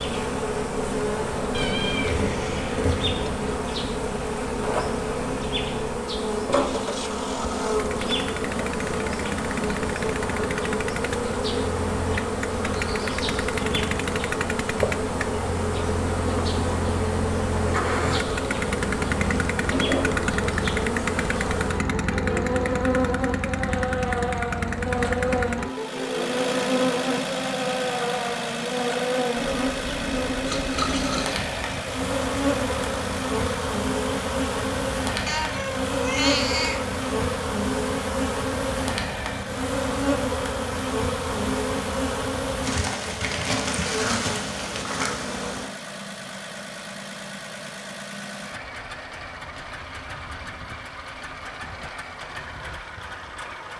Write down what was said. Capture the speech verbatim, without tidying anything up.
(no speech)